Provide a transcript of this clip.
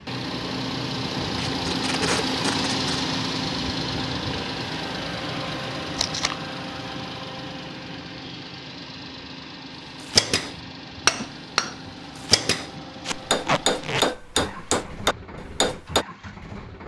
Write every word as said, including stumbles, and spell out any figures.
(no speech)